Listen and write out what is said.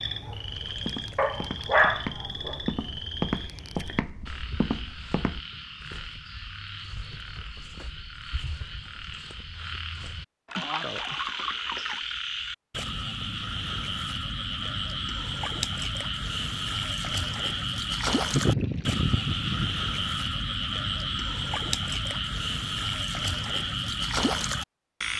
(no speech)